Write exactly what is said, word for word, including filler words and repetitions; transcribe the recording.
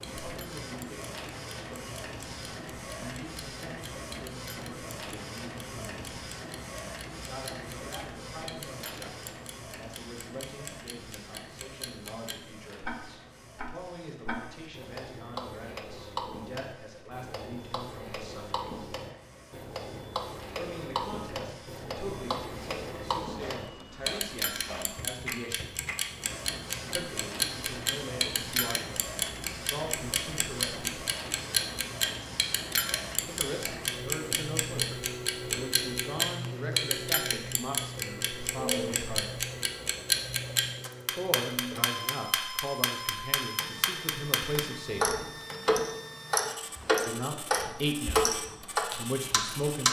Following is the limitation of antigonal radicals when death has at last been returned from the subject. Further in the contest, the totally associated Tiresias as the issue. Quickly, between no land and two arguments, solved from two correct. Icarus, the word to no further, which was drawn, directed, or captured to Moxford, following the card. Thor, rising up, called on his companions to seek with him a place of safety. Enough, eight now, from which the smoke and